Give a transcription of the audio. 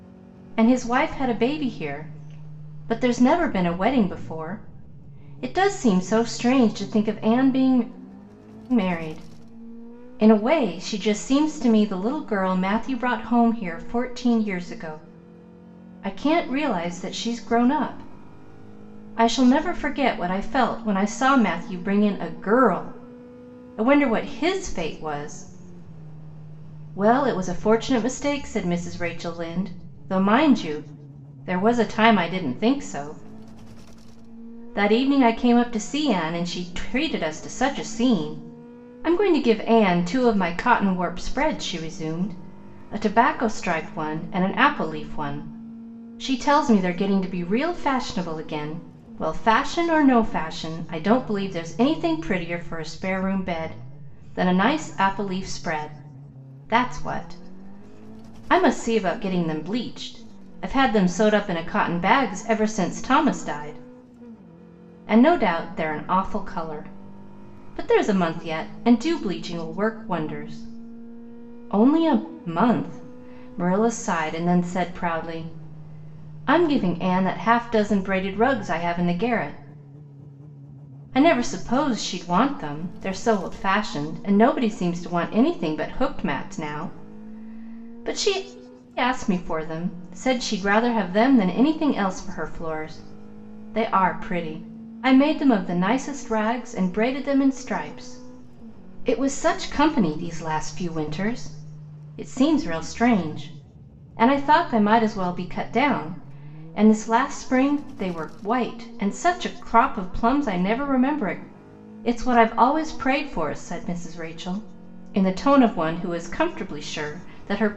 and his wife had a baby here, but there's never been a wedding before. It does seem so strange to think of Anne being married. In a way, she just seems to me the little girl Matthew brought home here 14 years ago. I can't realize that she's grown up. I shall never forget what I felt when I saw Matthew bring in a girl. I wonder what his fate was." "Well, it was a fortunate mistake," said Mrs. Rachel Lynde, "though, mind you, there was a time I didn't think so. That evening I came up to see Anne, and she treated us to such a scene. I'm going to give Anne 2 of my cotton warp spreads," she resumed, "a tobacco-striped one and an apple-leaf one. She tells me they're getting to be real fashionable again. Well, fashion or no fashion, I don't believe there's anything prettier for a spare-room bed than a nice apple-leaf spread. That's what. I must see about getting them bleached. I've had them sewed up in a cotton bags ever since Thomas died, and no doubt they're an awful color. But there's a month yet, and dew bleaching will work wonders." "Only a month?" Marilla sighed, and then said proudly, "I'm giving Anne that 6 braided rugs I have in the garret. I never supposed she'd want them, they're so old-fashioned, and nobody seems to want anything but hooked mats now. But she asked me for them, said she'd rather have them than anything else for her floors. They are pretty. I made them of the nicest rags and braided them in stripes. It was such company these last few winters. It seems real strange. And I thought they might as well be cut down, and this last spring they were white, and such a crop of plums I never remember it. It's what I've always prayed for," said Mrs. Rachel, in the tone of one who is comfortably sure that her